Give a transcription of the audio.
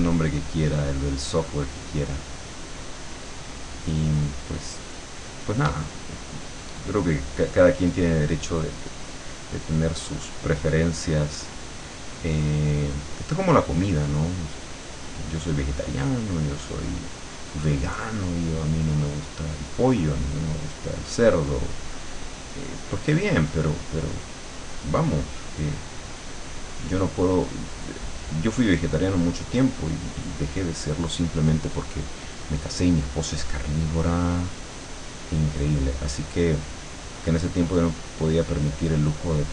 el nombre que quiera, el software que quiera. Y pues nada, creo que cada quien tiene derecho de tener sus preferencias. Esto es como la comida, ¿no? Yo soy vegetariano, yo soy vegano, a mí no me gusta el pollo, a mí no me gusta el cerdo. Pues qué bien, pero vamos, yo no puedo. Yo fui vegetariano mucho tiempo y dejé de serlo simplemente porque me casé y mi esposa es carnívora. Increíble. Así que en ese tiempo yo no podía permitir el lujo de